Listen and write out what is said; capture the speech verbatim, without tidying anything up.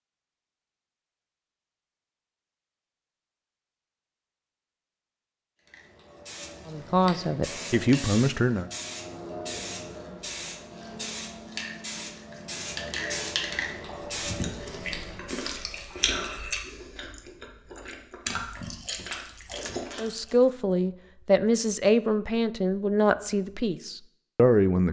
On the cause of it. If you promised her not. So skillfully that Missus Abram Panton would not see the piece. Sorry when the